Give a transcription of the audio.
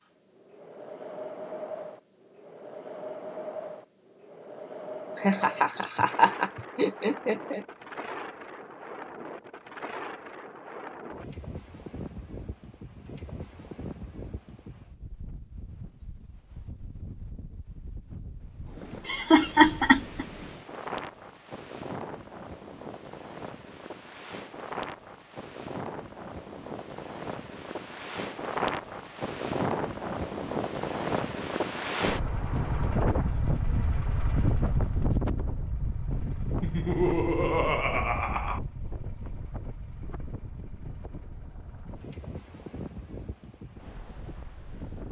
(no speech)